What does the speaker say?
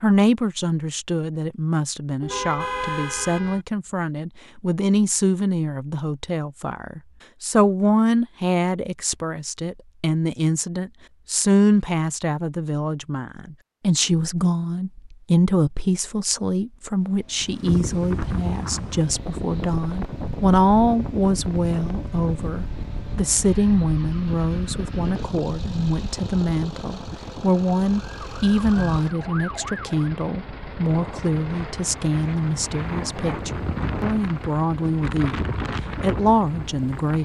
Her neighbors understood that it must have been a shock to be suddenly confronted with any souvenir of the hotel fire. So one had expressed it, and the incident soon passed out of the village mind, and she was gone into a peaceful sleep from which she easily passed just before dawn. When all was well over, the sitting women rose with one accord and went to the mantel, where one even lighted an extra candle more clearly to scan the mysterious picture. And Broadway within, at large in the great